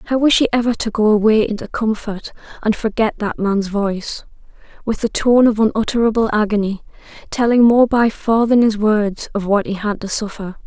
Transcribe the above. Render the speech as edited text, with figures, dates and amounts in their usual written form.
How was she ever to go away into comfort and forget that man's voice, with the tone of unutterable agony, telling more by far than his words of what he had to suffer?